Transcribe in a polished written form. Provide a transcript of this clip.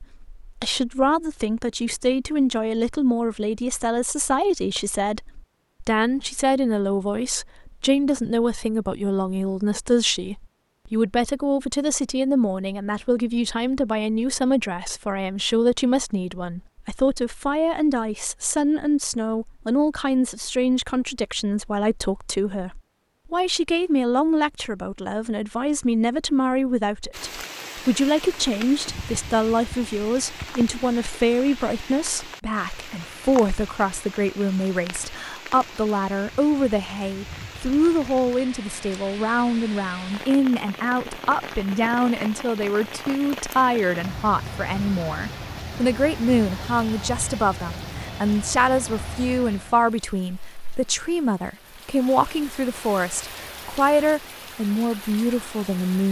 "I should rather think that you stayed to enjoy a little more of Lady Estella's society," she said. "Dan," she said in a low voice, "Jane doesn't know a thing about your long illness, does she? You would better go over to the city in the morning, and that will give you time to buy a new summer dress, for I am sure that you must need one." I thought of fire and ice, sun and snow, and all kinds of strange contradictions while I talked to her. Why, she gave me a long lecture about love and advised me never to marry without it. Would you like it changed, this dull life of yours, into one of fairy brightness? Back and forth across the great room they raced, up the ladder, over the hay, through the hole into the stable, round and round, in and out, up and down, until they were too tired and hot for any more. When the great moon hung just above them, and shadows were few and far between, the Tree Mother came walking through the forest, quieter and more beautiful than the moon.